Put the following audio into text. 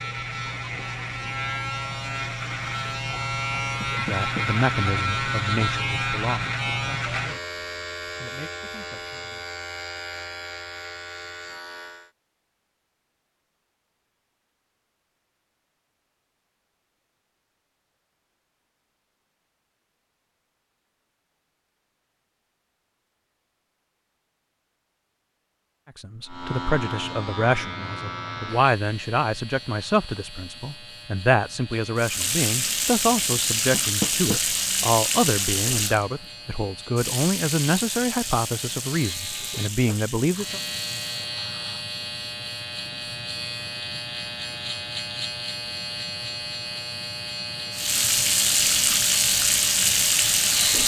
That is the mechanism of nature which belongs to the conception. And it makes the conception. Maxims to the prejudice of the rational nozzle. But why then should I subject myself to this principle, and that simply as a rational being, thus also subjecting to it all other being endowed with it holds good only as a necessary hypothesis of reason, and a being that believes itself.